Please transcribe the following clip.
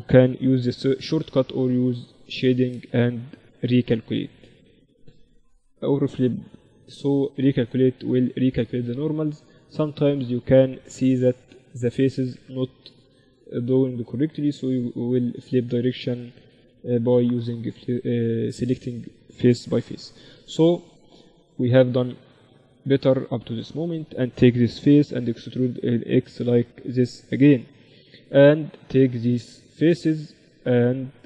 can use the shortcut or use shading and recalculate or flip. So recalculate will recalculate the normals. Sometimes you can see that the face is not doing correctly, so you will flip direction by using selecting face by face. So we have done better up to this moment, and take this face and extrude X like this again, and take these faces and